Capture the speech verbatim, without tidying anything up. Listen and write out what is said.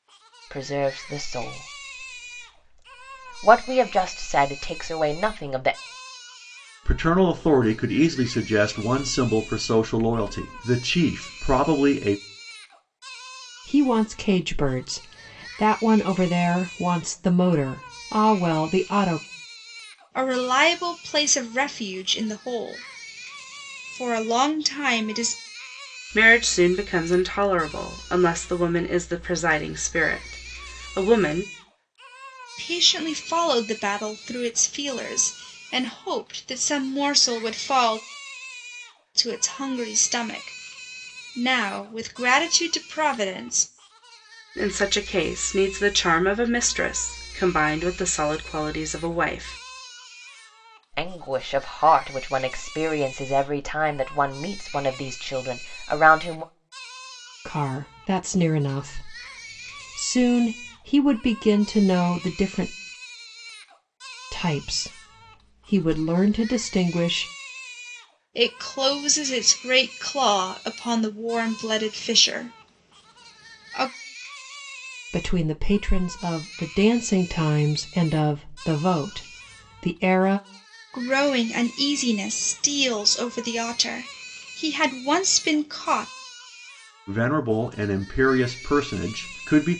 preserves the soul. What we have just said takes away nothing of the... Paternal authority could easily suggest one symbol for social loyalty. The chief, probably a... He wants cage birds. That one over there wants the motor. Ah well, the auto... A reliable place of refuge in the whole. For a long time it is... Marriage soon becomes intolerable, unless the woman is the presiding spirit. A woman... patiently followed the battle through its feelers, and hoped that some morsel would fall to its hungry stomach. Now, with gratitude to Providence... In such a case needs the charm of a mistress, combined with the solid qualities of a wife. Anguish of heart which one experiences every time that one meets one of these children, around whom... Car, that's near enough. Soon he would begin to know the different types. He would learn to distinguish... It closes its great claw upon the warm-blooded fisher. A... Between the patrons of the dancing times and of the vote, the era... Growing uneasiness steals over the otter. He had once been caught. Venerable and imperious personage could be